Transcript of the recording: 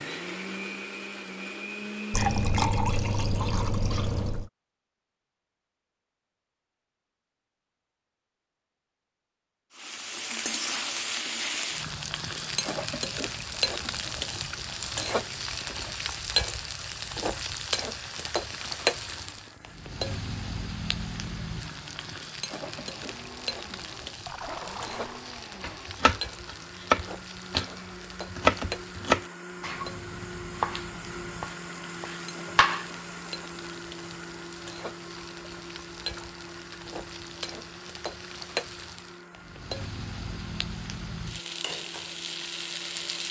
(no speech)